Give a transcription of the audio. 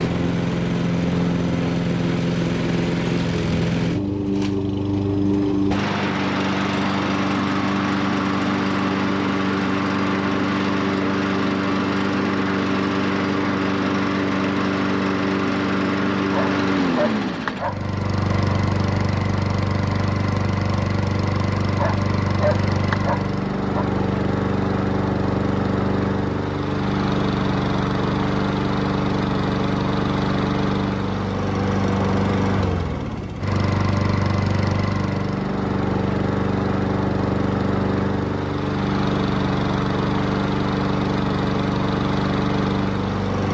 (no speech)